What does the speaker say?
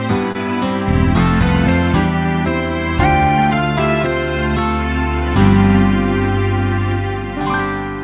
(no speech)